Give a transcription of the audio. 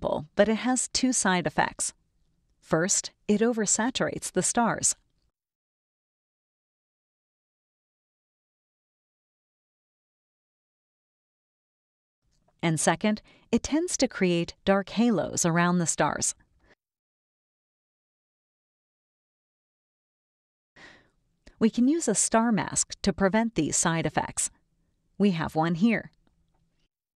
simple, but it has two side effects. First, it oversaturates the stars. And second, it tends to create dark halos around the stars. We can use a star mask to prevent these side effects. We have one here.